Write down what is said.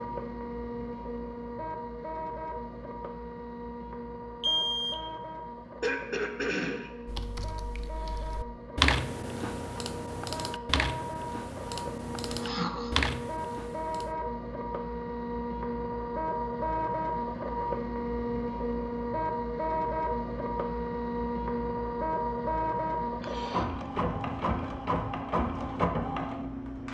(no speech)